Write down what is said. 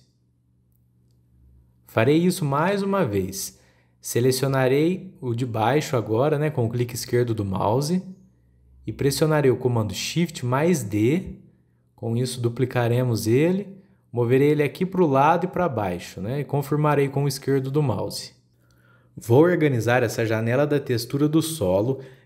Farei isso mais uma vez. Selecionarei o de baixo agora, né, com o clique esquerdo do mouse e pressionarei o comando Shift mais D. Com isso duplicaremos ele, moverei ele aqui para o lado e para baixo, né, e confirmarei com o esquerdo do mouse. Vou organizar essa janela da textura do solo